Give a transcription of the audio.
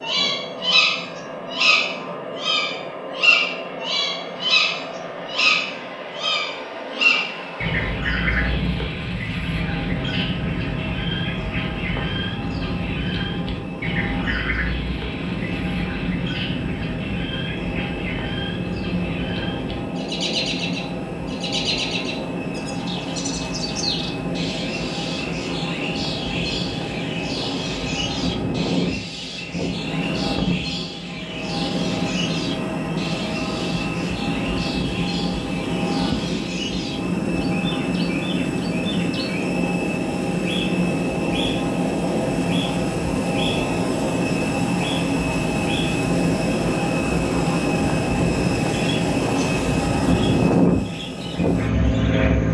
(no speech)